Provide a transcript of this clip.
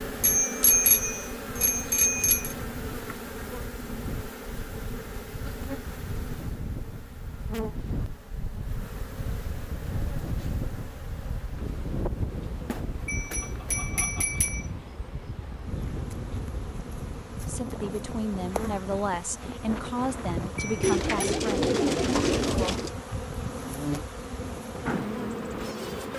Sympathy between them, nevertheless, and caused them to become fast friends.